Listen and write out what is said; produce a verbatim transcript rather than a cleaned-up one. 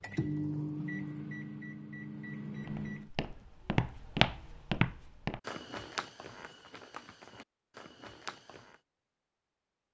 (no speech)